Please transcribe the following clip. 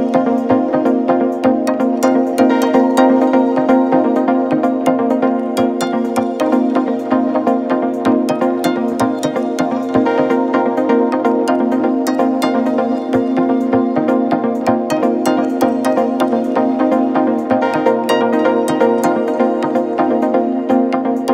(no speech)